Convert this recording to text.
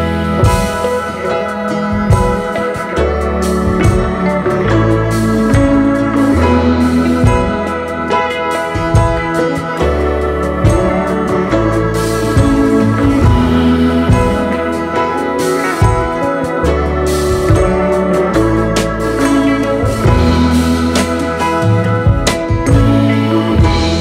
(no speech)